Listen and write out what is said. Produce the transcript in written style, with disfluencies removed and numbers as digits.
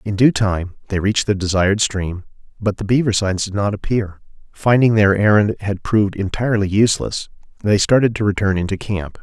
In due time, they reached the desired stream, but the beaver signs did not appear. Finding their errand had proved entirely useless, they started to return into camp.